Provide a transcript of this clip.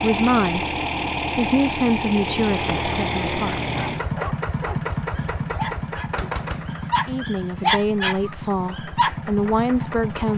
In his mind, his new sense of maturity set him apart. Evening of a day in the late fall, in the Winesburg County